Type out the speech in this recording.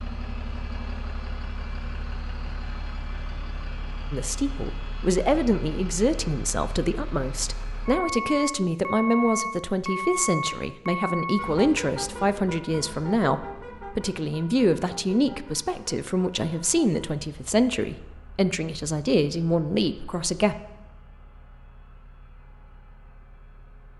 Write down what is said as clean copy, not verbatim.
The steeple was evidently exerting himself to the utmost. Now it occurs to me that my memoirs of the 25th century may have an equal interest 500 years from now, particularly in view of that unique perspective from which I have seen the 25th century, entering it as I did in one leap across a gap